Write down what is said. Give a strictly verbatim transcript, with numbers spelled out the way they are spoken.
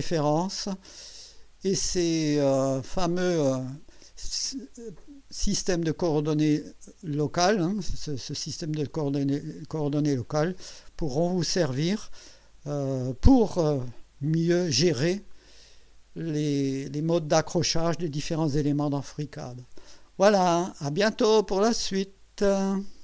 référence et ces euh, fameux euh, systèmes de coordonnées locales, hein, ce, ce système de coordonnées, coordonnées locales pourront vous servir euh, pour euh, mieux gérer les, les modes d'accrochage des différents éléments dans FreeCAD. Voilà, à bientôt pour la suite.